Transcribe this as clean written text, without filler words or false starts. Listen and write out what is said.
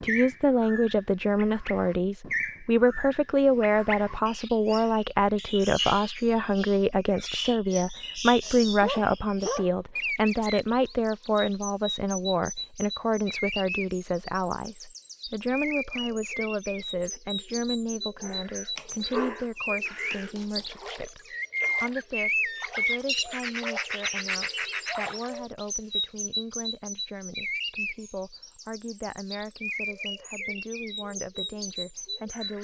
To use the language of the German authorities, we were perfectly aware that a possible warlike attitude of Austria-Hungary against Serbia might bring Russia upon the field, and that it might therefore involve us in a war, in accordance with our duties as allies. The German reply was still evasive, and German naval commanders continued their course of sinking merchant ships. On the 5th, the British Prime Minister announced that war had opened between England and Germany. People argued that American citizens had been duly warned of the danger and had